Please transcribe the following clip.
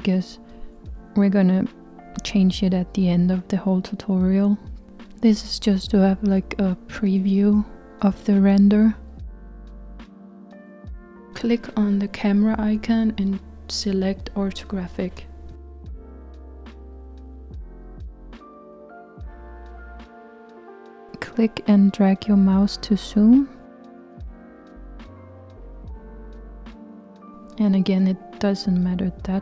Guess we're gonna change it at the end of the whole tutorial. This is just to have like a preview of the render. Click on the camera icon and select orthographic. Click and drag your mouse to zoom. And again, it doesn't matter that